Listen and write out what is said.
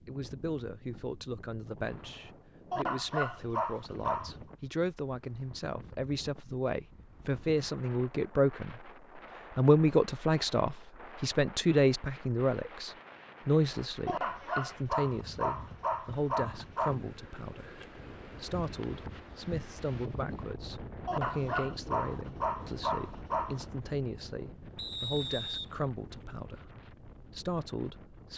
It was the builder who thought to look under the bench, but it was Smith who had brought a light. He drove the wagon himself every step of the way, for fear something would get broken, and when we got to Flagstaff, he spent 2 days packing the relics. Noiselessly, instantaneously, the whole desk crumbled to powder. Startled, Smith stumbled backwards, knocking against the railing. Instantaneously, the whole desk crumbled to powder. Startled,